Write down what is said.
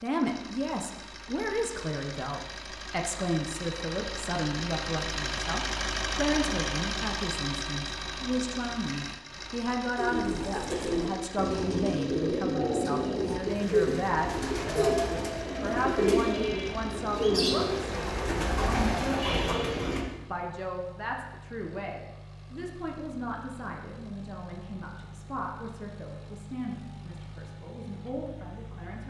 Damn it, yes. Where is Clarabelle? Exclaimed Sir Philip, suddenly recollecting himself. Clarence Hayton, at this instant, was drowning. He had got out of his depth and had struggled in vain to recover himself. No danger of that. Perhaps in one needed oneself in the books. By Jove, that's the true way. This point was not decided when the gentleman came up to the spot where Sir Philip was standing. Mr. Percival was an old friend of Clarence